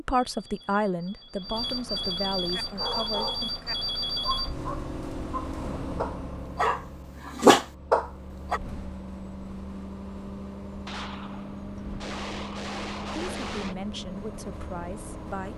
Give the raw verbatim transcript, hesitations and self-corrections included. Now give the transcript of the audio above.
parts of the island, the bottoms of the valleys are covered. These have been mentioned with surprise by